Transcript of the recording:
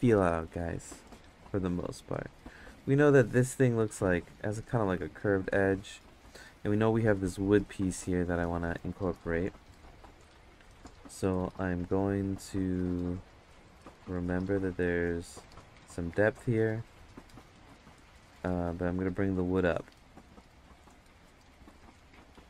feel out, guys, for the most part. We know that this thing looks like, as a kind of like a curved edge, and we know we have this wood piece here that I want to incorporate. So I'm going to remember that there's some depth here, but I'm going to bring the wood up.